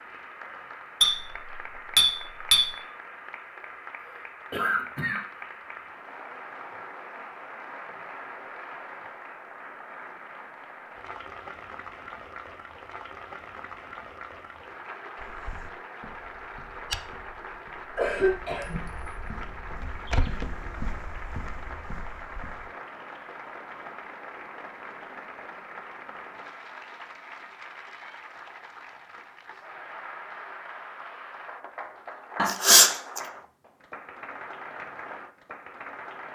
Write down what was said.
(no speech)